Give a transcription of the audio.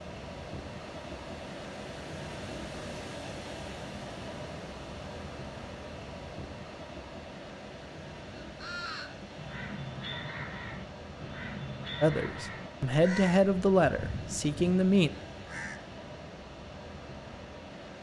Feathers from head to head of the letter, seeking the meaning.